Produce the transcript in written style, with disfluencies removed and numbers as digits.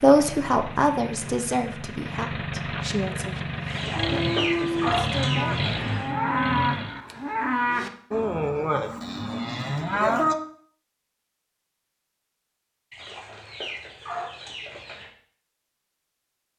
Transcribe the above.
Those who help others deserve to be helped, she answered.